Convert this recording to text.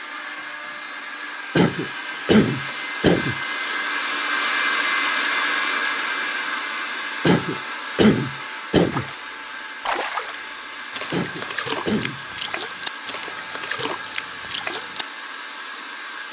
(no speech)